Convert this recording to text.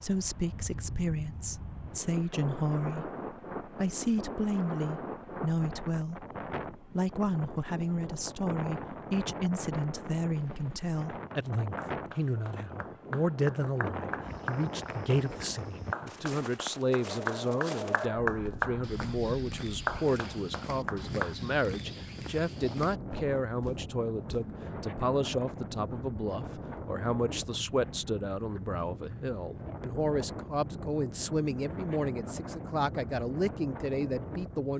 So speaks experience, sage and hoary. I see it plainly, know it well, like one who, having read a story, each incident therein can tell. At length, he knew not how, more dead than alive, he reached the gate of the city. 200 slaves of his own and a dowry of 300 more, which was poured into his coffers by his marriage, Jeff did not care how much toil it took to polish off the top of a bluff, or how much the sweat stood out on the brow of a hill. And Horace Cobb's going swimming every morning at 6 o'clock. I got a licking today that beat the one